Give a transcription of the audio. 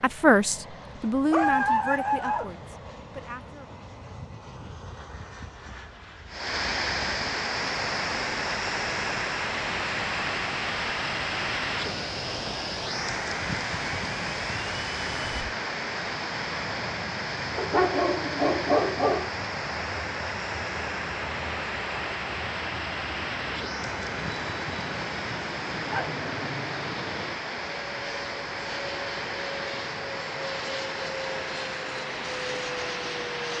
At first, the balloon mounted vertically upwards, but after...